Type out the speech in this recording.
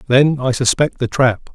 Then I suspect the trap.